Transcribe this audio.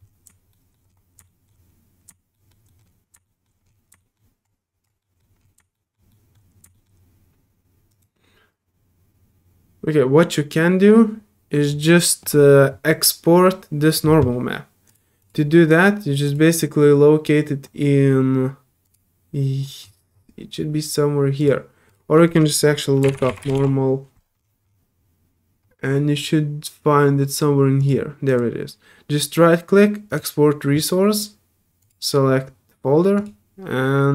Okay, what you can do is just export this normal map. To do that, you just basically locate it in, it should be somewhere here, or you can just actually look up normal and you should find it somewhere in here. There it is. Just right click, export resource, select folder, and